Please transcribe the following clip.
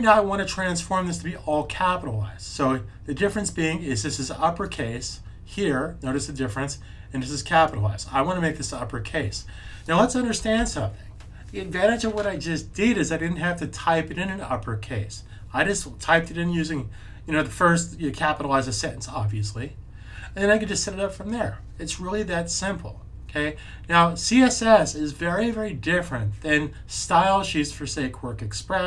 Now I want to transform this to be all capitalized. So the difference being is this is uppercase here, notice the difference, and this is capitalized. I want to make this uppercase. Now let's understand something. The advantage of what I just did is I didn't have to type it in uppercase. I just typed it in using, the first, you capitalize a sentence, obviously, and then I could just set it up from there. It's really that simple. Okay. Now CSS is very, very different than style sheets for, say, QuickExpress.